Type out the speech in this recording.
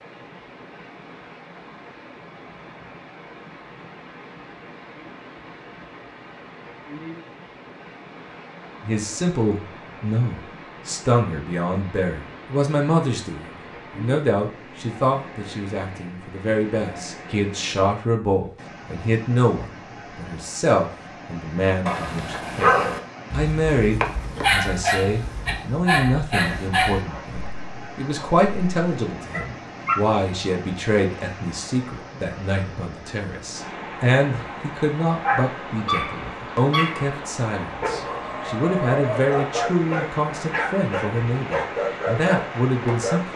His simple "no" stung her beyond bearing. It was my mother's doing, and no doubt she thought that she was acting for the very best. He had shot her a bolt and hit no one but herself and the man for whom she cared. I married, as I say, knowing nothing of the important thing. It was quite intelligible to him why she had betrayed Ethne's secret that night upon the terrace, and he could not but be gentle with her. Only kept silence. She would have had a very true and constant friend for her neighbor, and that would have been something.